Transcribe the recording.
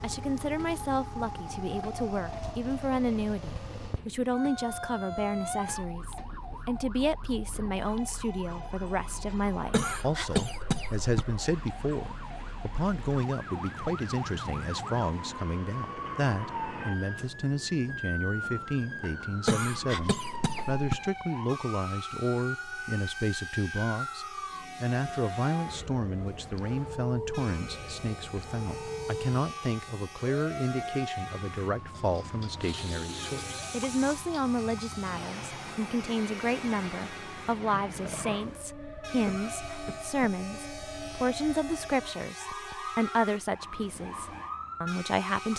I should consider myself lucky to be able to work, even for an annuity, which would only just cover bare necessaries, and to be at peace in my own studio for the rest of my life. Also, as has been said before, a pond going up would be quite as interesting as frogs coming down. That, in Memphis, Tennessee, January 15, 1877, rather strictly localized or in a space of 2 blocks, and after a violent storm in which the rain fell in torrents, snakes were found. I cannot think of a clearer indication of a direct fall from a stationary source. It is mostly on religious matters and contains a great number of lives of saints, hymns, sermons, portions of the scriptures, and other such pieces, on which I happen